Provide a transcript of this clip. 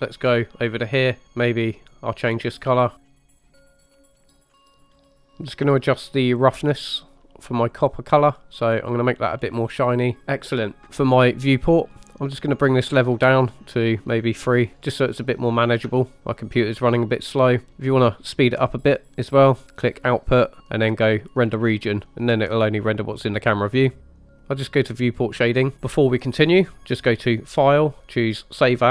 let's go over to here. Maybe I'll change this colour. I'm just going to adjust the roughness for my copper colour, so I'm going to make that a bit more shiny. Excellent. For my viewport, I'm just going to bring this level down to maybe 3, just so it's a bit more manageable. My computer's running a bit slow. If you want to speed it up a bit as well, click output and then go render region, and then it'll only render what's in the camera view. I'll just go to viewport shading. Before we continue, just go to file, choose save as.